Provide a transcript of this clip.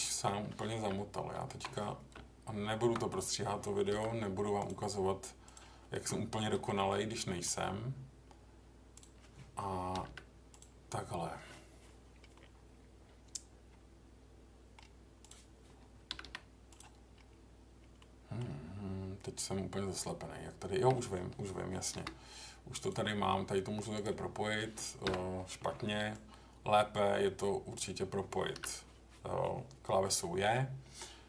Jsem úplně zamotal. Já teďka nebudu to prostříhat to video, nebudu vám ukazovat, jak jsem úplně dokonalej, když nejsem. A takhle. Teď jsem úplně zaslepený. Jak tady? Jo, už vím, jasně. Už to tady mám, tady to můžu takhle propojit špatně. Lépe je to určitě propojit klávesou J.